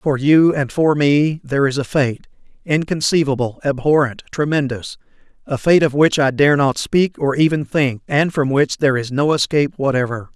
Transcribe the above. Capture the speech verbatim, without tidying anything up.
For you and for me there is a fate, inconceivable, abhorrent, tremendous, a fate of which I dare not speak or even think, and from which there is no escape whatever.